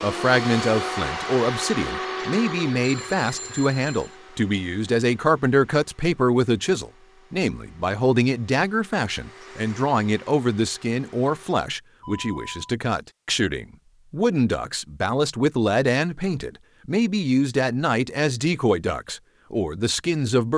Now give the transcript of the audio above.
A fragment of flint or obsidian may be made fast to a handle, to be used as a carpenter cuts paper with a chisel, namely by holding it dagger fashion and drawing it over the skin or flesh which he wishes to cut. Shooting. Wooden ducks ballasted with lead and painted may be used at night as decoy ducks, or the skins of birds